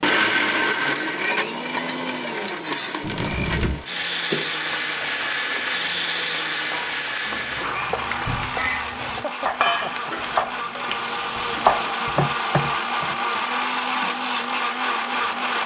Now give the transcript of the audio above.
(no speech)